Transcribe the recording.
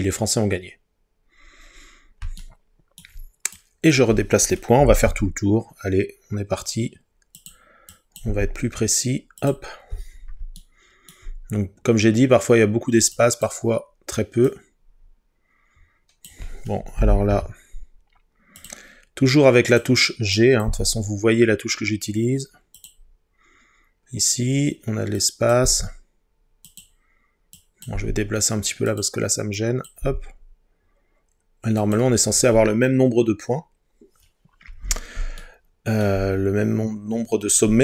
Les Français ont gagné. Et je redéplace les points, on va faire tout le tour. Allez, on est parti. On va être plus précis. Hop. Donc, comme j'ai dit, parfois il y a beaucoup d'espace, parfois très peu. Bon, alors là, toujours avec la touche G, hein, de toute façon vous voyez la touche que j'utilise. Ici, on a de l'espace. Bon, je vais déplacer un petit peu là parce que là ça me gêne. Hop. Et normalement on est censé avoir le même nombre de points. Le même nombre de sommets.